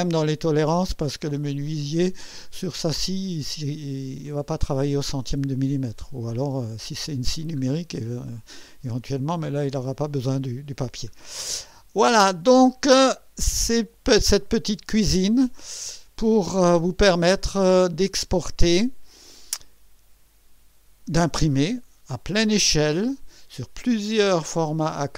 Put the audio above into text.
dans les tolérances parce que le menuisier sur sa scie il ne va pas travailler au centième de millimètre, ou alors si c'est une scie numérique éventuellement, mais là il n'aura pas besoin du papier. Voilà, donc c'est cette petite cuisine pour vous permettre d'exporter, d'imprimer à pleine échelle sur plusieurs formats